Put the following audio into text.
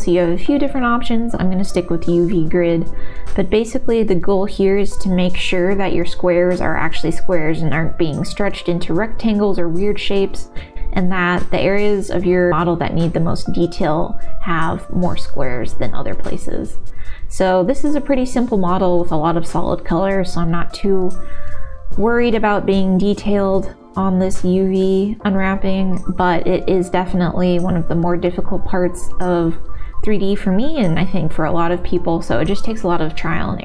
So you have a few different options. I'm going to stick with UV grid, but basically the goal here is to make sure that your squares are actually squares and aren't being stretched into rectangles or weird shapes, and that the areas of your model that need the most detail have more squares than other places. So this is a pretty simple model with a lot of solid color, so I'm not too worried about being detailed on this UV unwrapping, but it is definitely one of the more difficult parts of 3D for me, and I think for a lot of people, so it just takes a lot of trial and